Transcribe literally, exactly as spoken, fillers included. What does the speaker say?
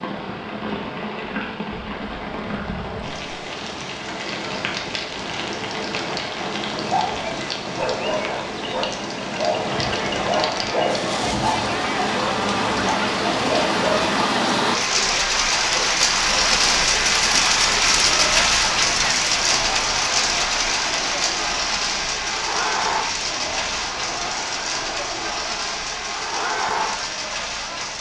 (no speech)